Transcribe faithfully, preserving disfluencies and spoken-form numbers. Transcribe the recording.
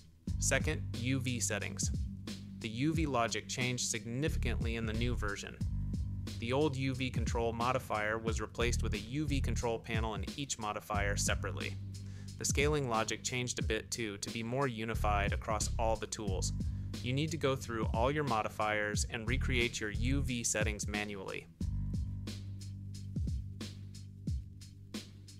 Second, U V settings. The U V logic changed significantly in the new version. The old U V control modifier was replaced with a U V control panel in each modifier separately. The scaling logic changed a bit too to be more unified across all the tools. You need to go through all your modifiers and recreate your U V settings manually.